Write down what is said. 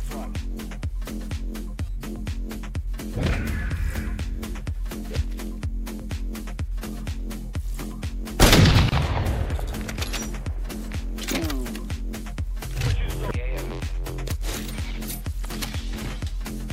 (no speech)